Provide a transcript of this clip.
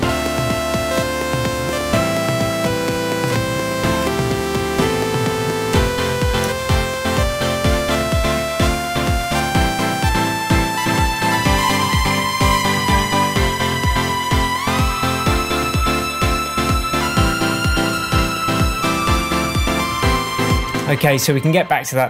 Okay, so we can get back to that